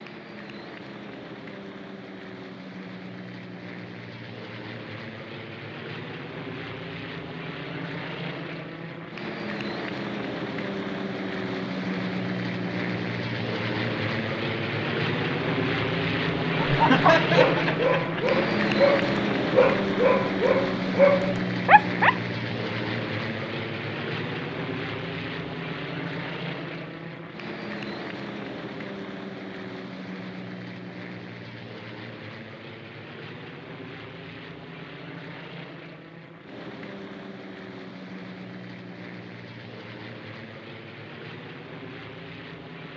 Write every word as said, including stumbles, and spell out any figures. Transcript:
(no speech)